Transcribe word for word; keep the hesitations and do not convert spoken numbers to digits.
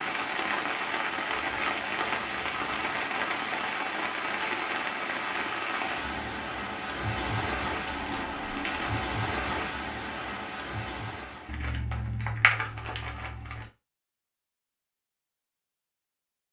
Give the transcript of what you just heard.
(no speech)